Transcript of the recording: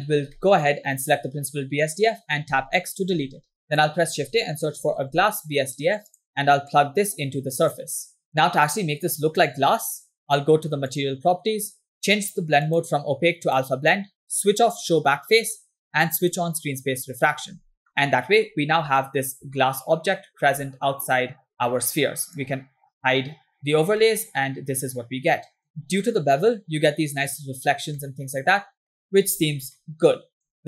We'll go ahead and select the principal BSDF and tap X to delete it. Then I'll press Shift A and search for a glass BSDF, and I'll plug this into the surface. Now to actually make this look like glass, I'll go to the material properties, change the blend mode from opaque to alpha blend, switch off show backface, and switch on screen space refraction. And that way we now have this glass object present outside our spheres. We can hide the overlays, and this is what we get. Due to the bevel, you get these nice reflections and things like that, which seems good.